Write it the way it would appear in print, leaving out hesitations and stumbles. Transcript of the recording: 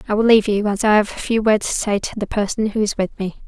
I will leave you, as I have a few words to say to the person who is with me.